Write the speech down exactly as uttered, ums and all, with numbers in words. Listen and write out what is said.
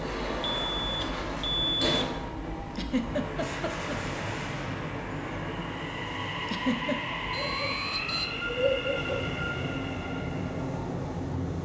(no speech)